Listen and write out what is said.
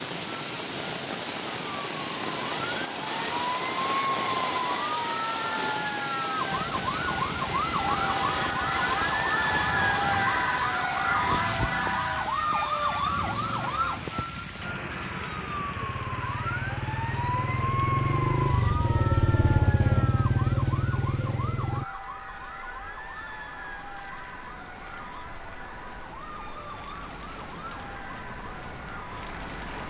(no speech)